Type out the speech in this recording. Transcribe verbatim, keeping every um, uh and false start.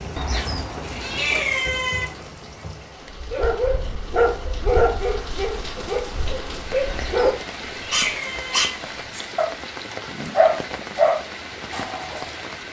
(no speech)